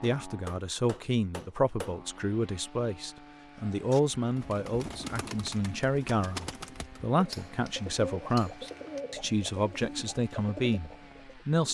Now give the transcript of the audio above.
The afterguard are so keen that the proper boat's crew were displaced, and the oars manned by Oates, Atkinson and Cherry Garrow, the latter catching several crabs, multitudes of objects as they come abeam. Nelson